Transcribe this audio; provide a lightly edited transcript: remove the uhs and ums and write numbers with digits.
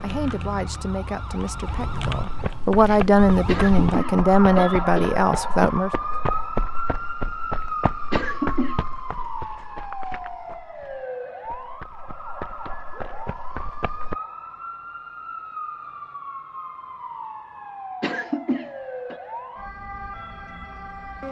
I ain't obliged to make up to Mr. Peck, though, for what I done in the beginning by condemning everybody else without mercy.